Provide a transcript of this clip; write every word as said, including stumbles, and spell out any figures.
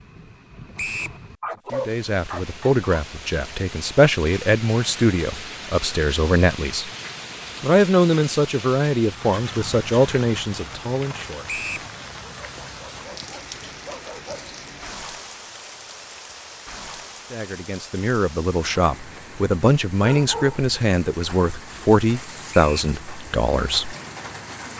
A few days after, with a photograph of Jeff taken specially at Ed Moore's studio, upstairs over Netley's. But I have known them in such a variety of forms, with such alternations of tall and short. Staggered against the mirror of the little shop, with a bunch of mining scrip in his hand that was worth forty thousand dollars.